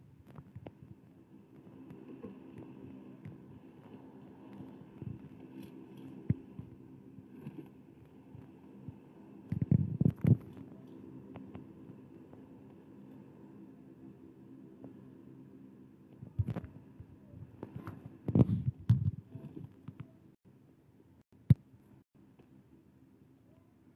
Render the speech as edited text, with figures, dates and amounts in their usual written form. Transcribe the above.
(no speech)